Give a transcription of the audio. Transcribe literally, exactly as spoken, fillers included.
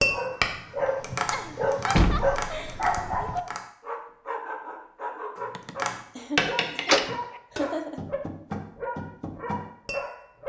(no speech)